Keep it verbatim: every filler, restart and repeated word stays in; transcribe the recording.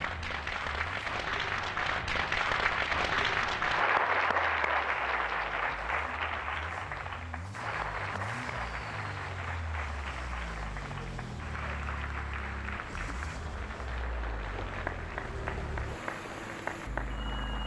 (no speech)